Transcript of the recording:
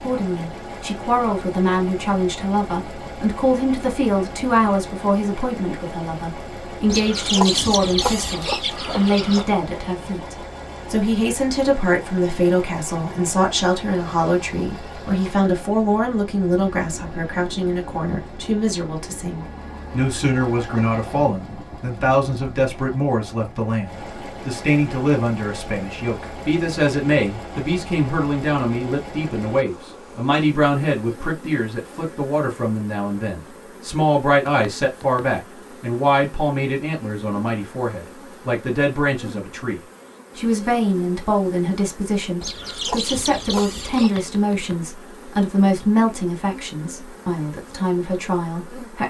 Accordingly, she quarrelled with the man who challenged her lover, and called him to the field 2 hours before his appointment with her lover, engaged him with sword and pistol, and laid him dead at her feet. So he hastened to depart from the fatal castle, and sought shelter in a hollow tree, where he found a forlorn-looking little grasshopper crouching in a corner, too miserable to sing. No sooner was Granada fallen, than thousands of desperate Moors left the land, disdaining to live under a Spanish yoke. Be this as it may, the beast came hurtling down on me lip-deep in the waves, a mighty brown head with pricked ears that flicked the water from them now and then, small bright eyes set far back, and wide palmated antlers on a mighty forehead, like the dead branches of a tree. She was vain and bold in her disposition, but susceptible of the tenderest emotions, and of the most melting affections. Mild at the time of her trial, her